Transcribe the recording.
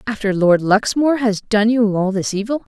After Lord Luxmore has done you all this evil?